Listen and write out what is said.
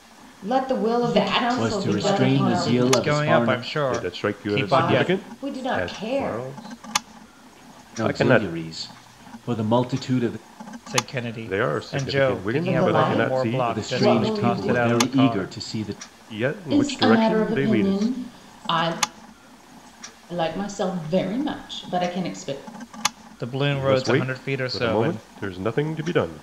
Let the will of the council was to restrain the zeal of his going up, I'm sure. Did that strike you as significant? We do not care. No, auxiliaries. For the multitude of... Said Kennedy. They are significant. And Joe, we didn't have but I cannot see the strange people very eager to see the... Yet, in which direction they lead us? I like myself very much, but I can expect... The balloon rose 100 feet or so. For the moment, there's nothing to be done.